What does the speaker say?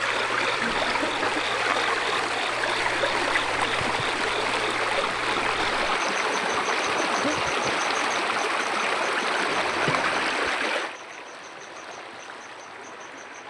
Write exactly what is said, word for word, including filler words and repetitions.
(no speech)